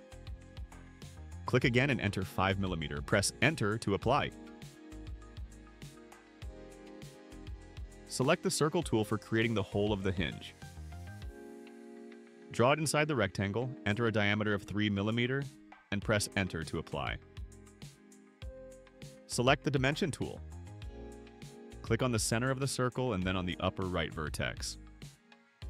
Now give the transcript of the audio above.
Click again and enter 5 mm. Press Enter to apply. Select the circle tool for creating the hole of the hinge. Draw it inside the rectangle, enter a diameter of 3 mm, and press Enter to apply. Select the Dimension tool. Click on the center of the circle and then on the upper right vertex.